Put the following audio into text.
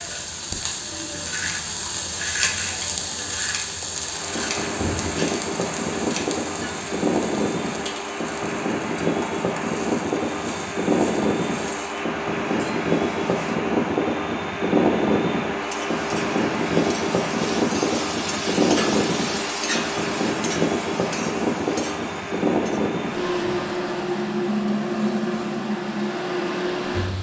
(no speech)